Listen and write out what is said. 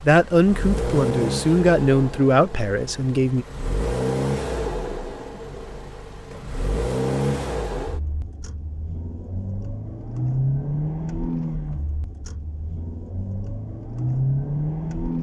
That uncouth blunder soon got known throughout Paris and gave me...